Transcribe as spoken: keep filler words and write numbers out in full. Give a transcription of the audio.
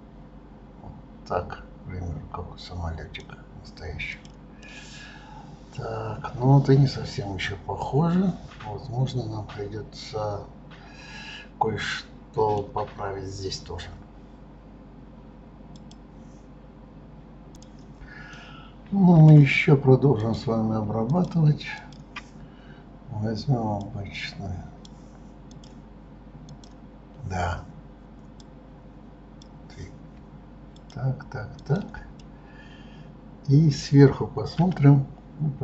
Вот так выглядит как у самолетика настоящего. Так, ну это не совсем еще похоже. Возможно, нам придется кое-что поправить здесь тоже. Ну, мы еще продолжим с вами обрабатывать. Возьмем обычный. Да. Так, так, так. И сверху посмотрим.